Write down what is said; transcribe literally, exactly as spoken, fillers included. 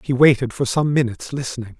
He waited for some minutes listening.